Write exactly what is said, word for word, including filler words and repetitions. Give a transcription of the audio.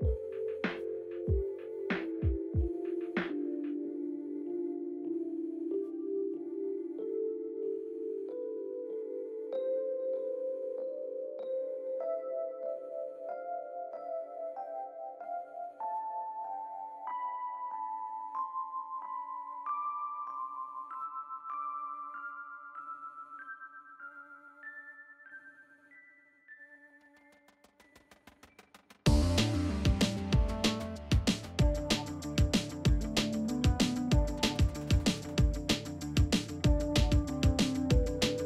(no speech)